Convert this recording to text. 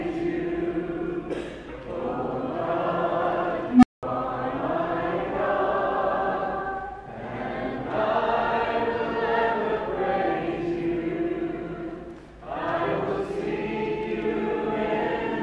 (no speech)